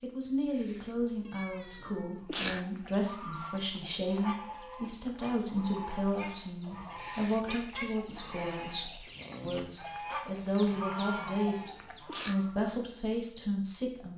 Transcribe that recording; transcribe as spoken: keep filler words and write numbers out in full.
It was nearly the closing hour of school when, dressed and freshly shaven, we stepped out into the pale afternoon and walked up toward the schoolhouse. Words, as though he were half dazed, and his baffled face turned sick and